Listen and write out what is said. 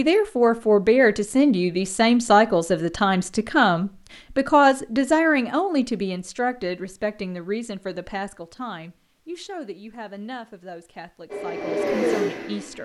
Therefore forbear to send you these same cycles of the times to come, because, desiring only to be instructed respecting the reason for the Paschal time, you show that you have enough of those Catholic cycles concerning Easter.